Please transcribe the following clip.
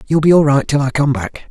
You'll be alright till I come back.